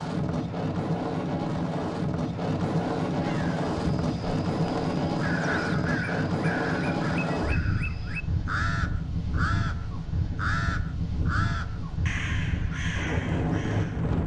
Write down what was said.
(no speech)